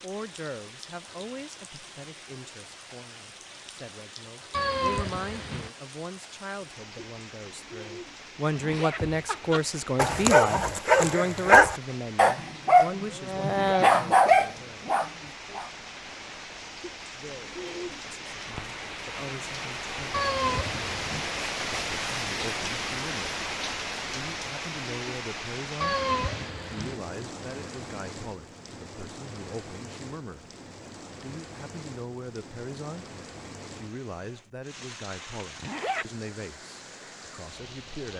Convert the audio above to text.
Hors d'oeuvres have always a pathetic interest for me, said Reginald. They remind me of one's childhood that one goes through, wondering what the next course is going to be like, and during the rest of the menu, one wishes one She realized that it was Guy Pollard, the person who opened. She murmured, "Do you happen to know where the Perrys are?" She realized that it was Guy Pollard. In a vase. Across it, he peered